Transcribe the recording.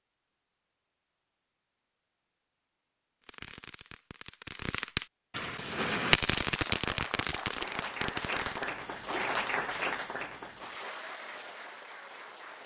(no speech)